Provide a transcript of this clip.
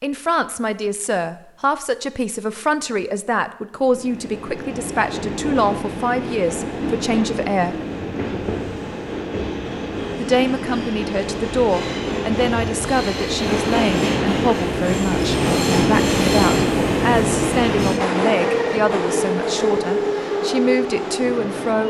In France, my dear sir, half such a piece of effrontery as that would cause you to be quickly dispatched to Toulon for 5 years for change of air. The dame accompanied her to the door, and then I discovered that she was lame and hobbled very much, and backed about, as, standing on one leg, the other was so much shorter, she moved it to and fro